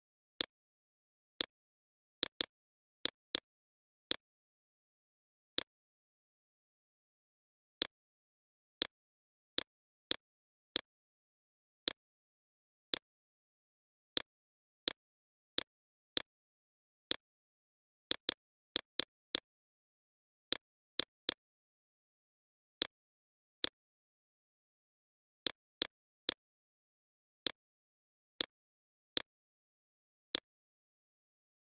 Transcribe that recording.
(no speech)